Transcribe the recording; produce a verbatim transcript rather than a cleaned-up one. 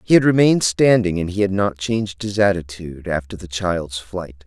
He had remained standing, and he had not changed his attitude after the child's flight.